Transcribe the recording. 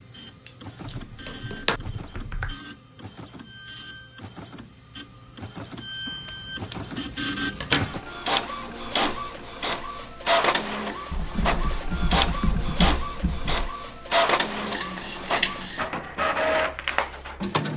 (no speech)